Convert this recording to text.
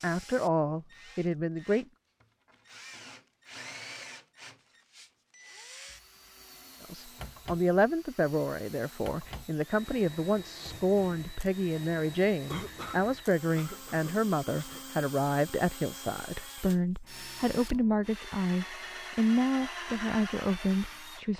After all, it had been the great... On the 11th of February, therefore, in the company of the once scorned Peggy and Mary Jane, Alice Greggory and her mother had arrived at Hillside. Burned had opened Margaret's eyes, and now that her eyes were opened, she was